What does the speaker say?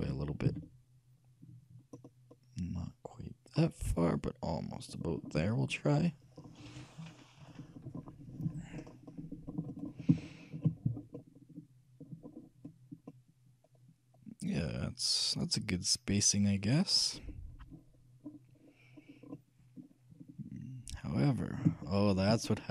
way a little bit. Not quite that far, but almost about there. We'll try. Yeah, that's a good spacing, I guess. However, oh, that's what happened.